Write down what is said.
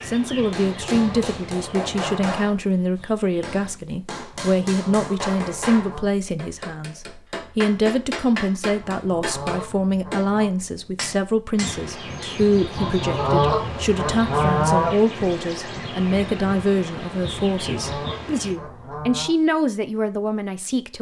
Sensible of the extreme difficulties which he should encounter in the recovery of Gascony, where he had not retained a single place in his hands, he endeavoured to compensate that loss by forming alliances with several princes who, he projected, should attack France on all quarters and make a diversion of her forces. And she knows that you are the woman I seek to